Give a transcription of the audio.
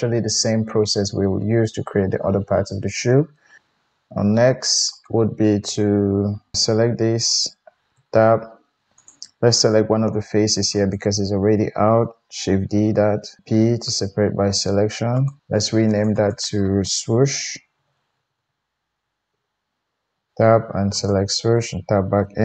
the same process we will use to create the other parts of the shoe. Next would be to select this tab. Let's select one of the faces here because it's already out. Shift D, that P to separate by selection. Let's rename that to swoosh. Tap and select swoosh and tap back in.